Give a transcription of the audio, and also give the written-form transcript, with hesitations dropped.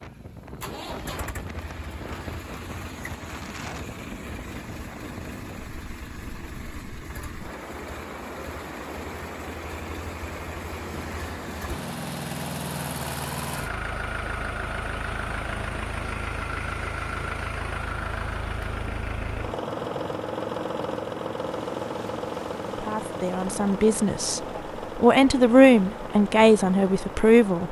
There on some business, or enter the room and gaze on her with approval.